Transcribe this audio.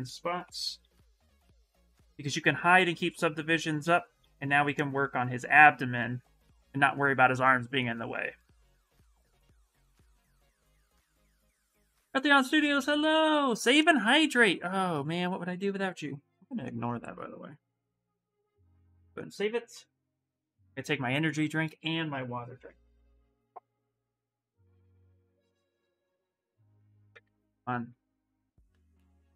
spots. Because you can hide and keep subdivisions up, and now we can work on his abdomen and not worry about his arms being in the way. Eartheon Studios, hello! Save and hydrate! Oh man, what would I do without you? I'm gonna ignore that, by the way. Go ahead and save it. I'm gonna take my energy drink and my water drink. On.